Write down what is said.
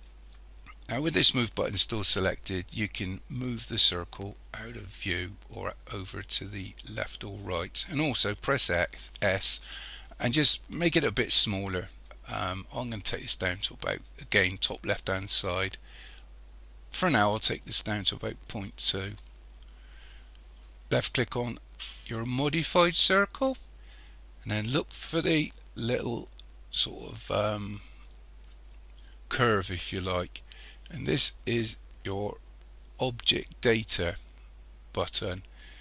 Now with this move button still selected, you can move the circle out of view or over to the left or right, and also press S and just make it a bit smaller. I'm going to take this down to about, again, top left hand side. For now I'll take this down to about 0.2. Left click on your modified circle and then look for the little sort of curve, if you like, and this is your object data button.